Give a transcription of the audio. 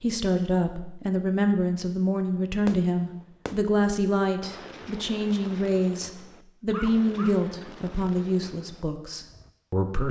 He started up, and the remembrance of the morning returned to him. The glassy light, the changing rays, the beaming gilt upon the useless books.